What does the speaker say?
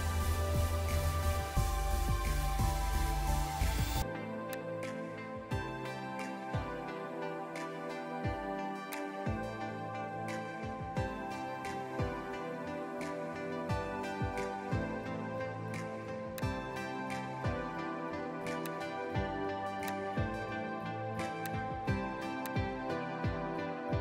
(no speech)